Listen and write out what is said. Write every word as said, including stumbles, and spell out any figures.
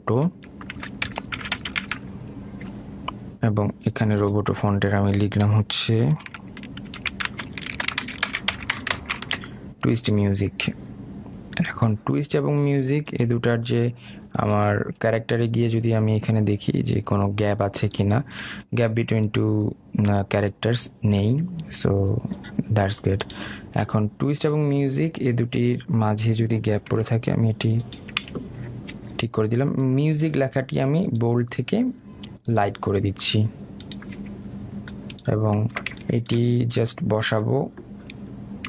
Two এবং এখানে Roboto ফন্টের আমি লিখলাম হচ্ছে টুইস্ট মিউজিক। এখন টুইস্ট এবং মিউজিক এই দুটার যে আমার ক্যারেক্টারে গিয়ে যদি আমি এখানে দেখি যে কোনো গ্যাপ আছে কিনা, গ্যাপ বিটুইন টু ক্যারেক্টার্স নেই, সো দ্যাটস গুড। এখন টুইস্ট এবং মিউজিক এই দুটির মাঝে যদি গ্যাপ পড়ে থাকে আমি এটি ঠিক করে দিলাম। মিউজিক লেখাটি আমি বোল্ড থেকে লাইট করে দিচ্ছি এবং এটি জাস্ট বসাবো